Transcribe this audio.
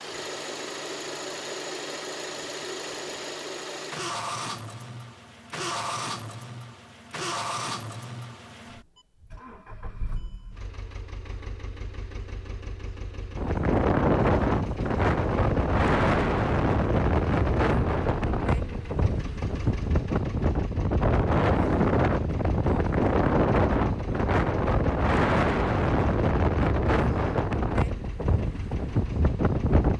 (no speech)